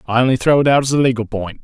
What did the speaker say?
I only throw it out as a legal point.